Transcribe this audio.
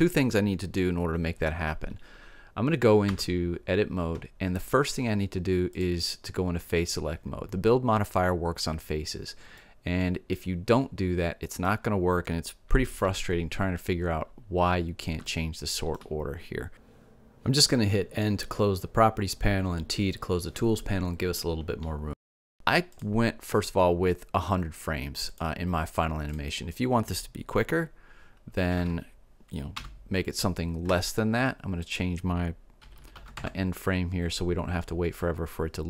two things I need to do in order to make that happen. I'm going to go into edit mode, and the first thing I need to do is to go into face select mode. The build modifier works on faces, and if you don't do that, it's not going to work, and it's pretty frustrating trying to figure out why you can't change the sort order here. I'm just going to hit N to close the properties panel and T to close the tools panel and give us a little bit more room. I went first of all with 100 frames in my final animation. If you want this to be quicker, then make it something less than that. I'm going to change my end frame here so we don't have to wait forever for it to